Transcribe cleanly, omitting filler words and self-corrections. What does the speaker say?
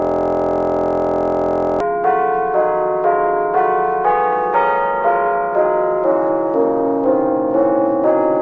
(no speech)